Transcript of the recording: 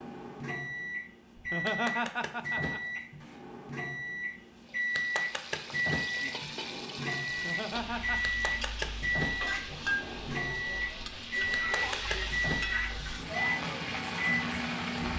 (no speech)